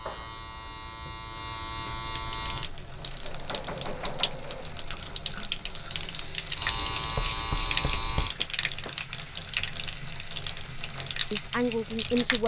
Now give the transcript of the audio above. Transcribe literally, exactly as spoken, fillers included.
And walking into